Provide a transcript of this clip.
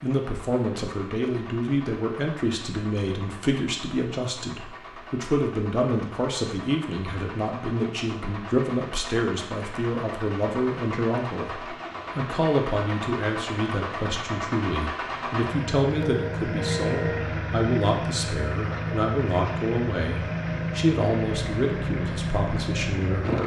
In the performance of her daily duty, there were entries to be made and figures to be adjusted, which would have been done in the course of the evening had it not been that she had been driven upstairs by fear of her lover and her uncle. I call upon you to answer me that question truly, and if you tell me that it could be so, I will not despair, and I will not go away." She had almost ridiculed his proposition in her heart.